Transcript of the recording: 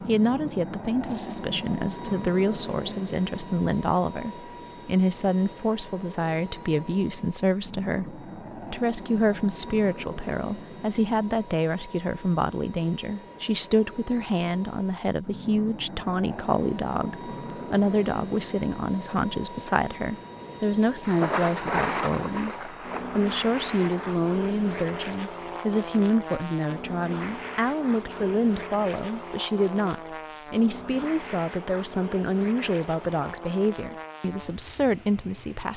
He had not as yet the faintest suspicion as to the real source of his interest in Lynde Oliver, in his sudden forceful desire to be of use and service to her, to rescue her from spiritual peril as he had that day rescued her from bodily danger. She stood with her hand on the head of a huge tawny collie dog. Another dog was sitting on his haunches beside her. There was no sign of life about Four Winds, and the shore seemed as lonely and virgin as if human foot had never trodden it. Alan looked for Lynde to follow, but she did not, and he speedily saw that there was something unusual about the dog's behavior. This absurd intimacy passed